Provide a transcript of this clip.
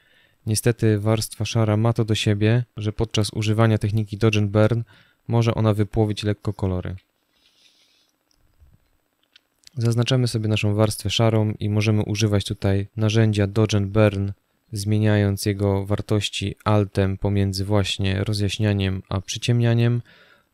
Niestety warstwa szara ma to do siebie, że podczas używania techniki Dodge and Burn może ona wypłowić lekko kolory. Zaznaczamy sobie naszą warstwę szarą i możemy używać tutaj narzędzia Dodge and Burn, zmieniając jego wartości Altem pomiędzy właśnie rozjaśnianiem a przyciemnianiem